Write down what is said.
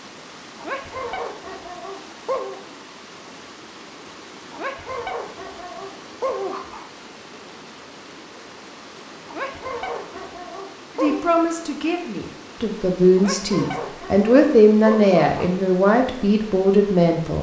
He promised to give me of baboon's teeth, and with them Nanea in her white bead-bordered mantle.